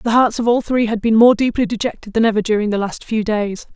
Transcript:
The hearts of all three had been more deeply dejected than ever during the last few days.